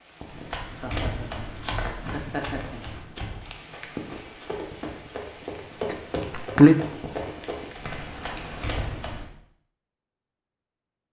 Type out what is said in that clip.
Flip.